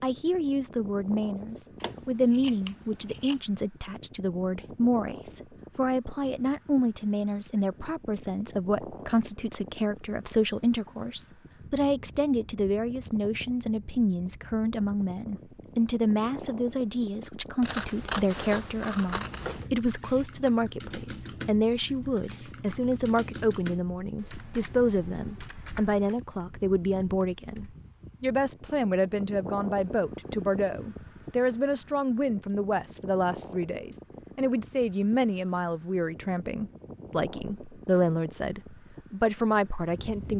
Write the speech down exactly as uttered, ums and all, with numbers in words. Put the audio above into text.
I here use the word manners, with the meaning which the ancients attached to the word mores, for I apply it not only to manners in their proper sense of what constitutes a character of social intercourse, but I extend it to the various notions and opinions current among men, and to the mass of those ideas which constitute their character of mind. It was close to the marketplace, and there she would, as soon as the market opened in the morning, dispose of them, and by nine o'clock they would be on board again. Your best plan would have been to have gone by boat to Bordeaux. There has been a strong wind from the west for the last three days, and it would save you many a mile of weary tramping. Liking, the landlord said. But for my part, I can't think